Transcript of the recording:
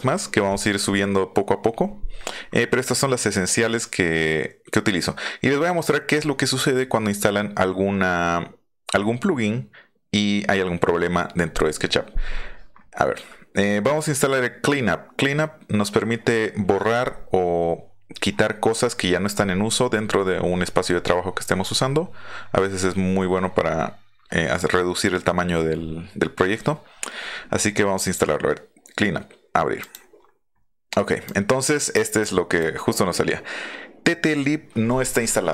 más que vamos a ir subiendo poco a poco, pero estas son las esenciales que utilizo. Y les voy a mostrar qué es lo que sucede cuando instalan algún plugin y hay algún problema dentro de SketchUp. A ver, vamos a instalar el Cleanup. Cleanup nos permite borrar o quitar cosas que ya no están en uso dentro de un espacio de trabajo que estemos usando. A veces es muy bueno para reducir el tamaño del proyecto. Así que vamos a instalarlo. A ver, Cleanup, abrir. Ok, entonces este es lo que justo nos salía. TTlib no está instalado.